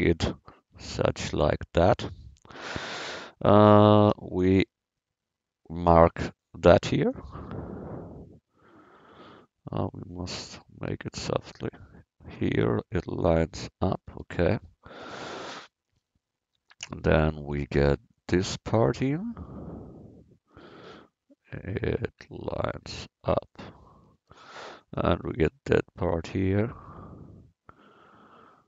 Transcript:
it such like that. We mark that here. We must make it softly. Here it lines up, okay. Then we get this part in. It lines up. And we get that part here.